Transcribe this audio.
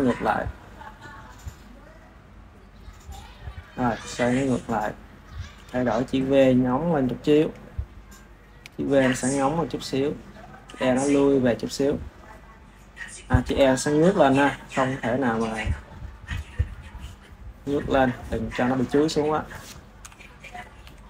ngược lại. Rồi, xoay nó ngược lại. Thay đổi chữ V nhón lên chút xíu. Chữ V nó sẽ nhón một chút xíu. E nó lui về chút xíu. Chữ E sẽ ngước lên ha, không thể nào mà ngước lên, đừng cho nó bị chúi xuống quá.